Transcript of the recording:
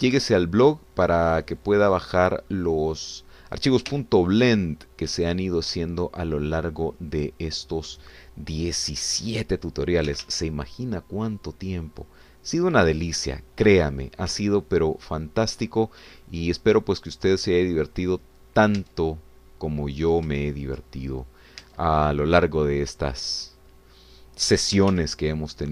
lléguese al blog para que pueda bajar los archivos .blend que se han ido haciendo a lo largo de estos 17 tutoriales. ¿Se imagina cuánto tiempo? Ha sido una delicia, créame, ha sido pero fantástico, y espero pues que usted se haya divertido tanto como yo me he divertido a lo largo de estas sesiones que hemos tenido.